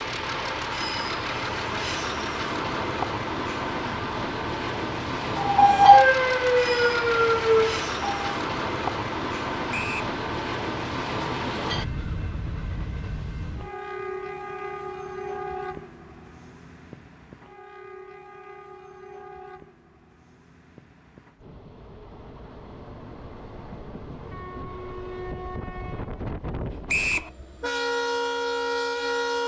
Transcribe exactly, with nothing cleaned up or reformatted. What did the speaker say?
(no speech)